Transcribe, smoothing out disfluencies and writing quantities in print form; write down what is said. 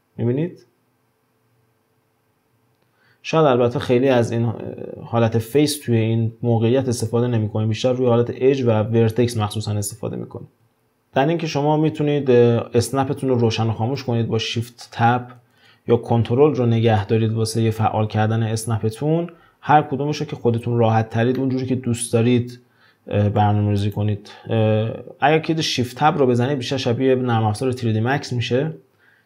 میبینید؟ شاید البته خیلی از این حالت فیس توی این موقعیت استفاده نمی‌کنیم، بیشتر روی حالت اج و ورتکس مخصوصا استفاده می‌کنیم. در اینکه شما میتونید اسنپتون رو روشن و خاموش کنید با شیفت تب یا کنترل رو نگه دارید واسه فعال کردن اسنپتون. هر کدومش رو که خودتون راحت ترید اونجوری که دوست دارید برنامه‌ریزی کنید. اگر که شیفت تب رو بزنید بیشتر شبیه نرم افزار 3D Max میشه